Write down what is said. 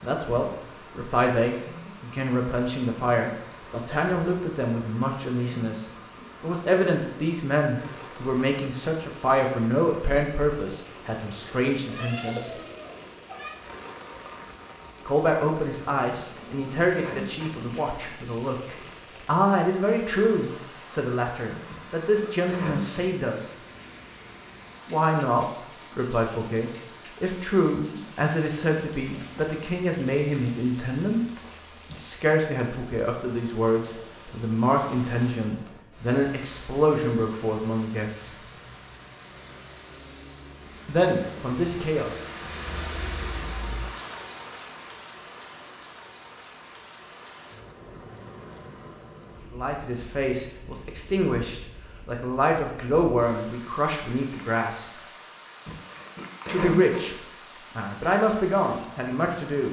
"That's well," replied they, again replenishing the fire. D'Artagnan looked at them with much uneasiness. It was evident that these men, who were making such a fire for no apparent purpose, had some strange intentions. Colbert opened his eyes and interrogated the chief of the watch with a look. "Ah, it is very true," said the latter, "that this gentleman saved us." "Why not?" replied Fouquet. "If true, as it is said to be, that the king has made him his intendant?" Scarcely had Fouquet uttered these words with a marked intention, then an explosion broke forth among the guests. Then, from this chaos, the light of his face was extinguished, like the light of glowworm we crush beneath the grass. "To be rich, but I must be gone, having much to do,"